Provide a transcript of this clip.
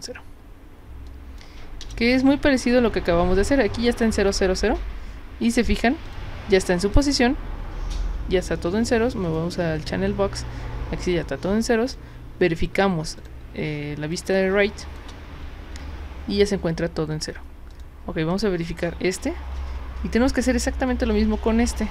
0. Que es muy parecido a lo que acabamos de hacer. Aquí ya está en 0, 0, 0. Y se fijan, ya está en su posición. Ya está todo en ceros. Me vamos al channel box. Aquí ya está todo en ceros. Verificamos la vista de write. Y ya se encuentra todo en 0. Ok, vamos a verificar este. Y tenemos que hacer exactamente lo mismo con este.